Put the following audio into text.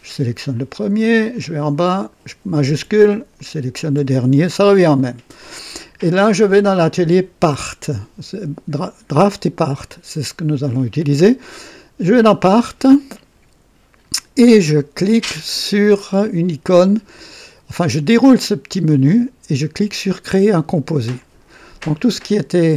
je sélectionne le premier, je vais en bas, majuscule, je sélectionne le dernier, ça revient au même. Et là, je vais dans l'atelier Part, Draft et Part, c'est ce que nous allons utiliser. Je vais dans Part et je clique sur une icône, enfin je déroule ce petit menu et je clique sur Créer un composé. Donc tout ce qui était